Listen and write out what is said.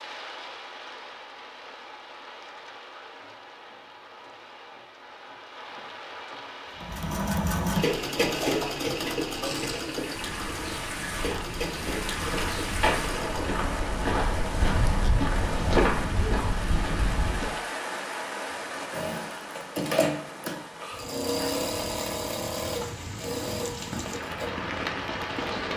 (no speech)